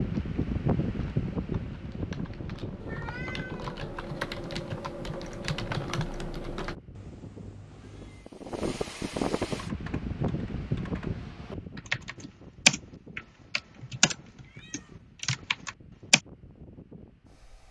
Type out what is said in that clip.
(no speech)